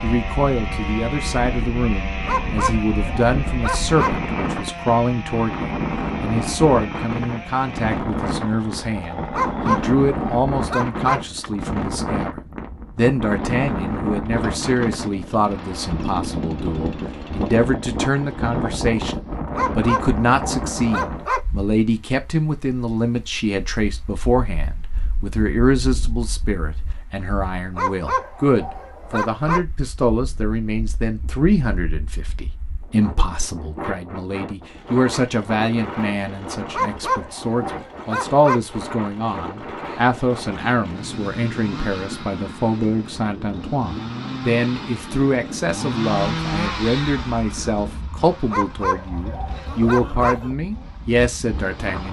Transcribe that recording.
He recoiled to the other side of the room, as he would have done from a serpent which was crawling toward him, and his sword coming in contact with his nervous hand, he drew it almost unconsciously from the scabbard. Then D'Artagnan, who had never seriously thought of this impossible duel, endeavored to turn the conversation, but he could not succeed. Milady kept him within the limits she had traced beforehand, with her irresistible spirit and her iron will. Good. For the 100 pistoles there remains then 350. Impossible, cried Milady. You are such a valiant man and such an expert swordsman. Whilst all this was going on, Athos and Aramis were entering Paris by the Faubourg Saint-Antoine. Then, if through excess of love I have rendered myself culpable toward you, you will pardon me? Yes, said D'Artagnan.